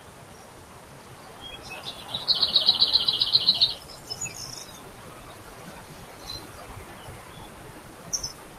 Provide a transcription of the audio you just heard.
(no speech)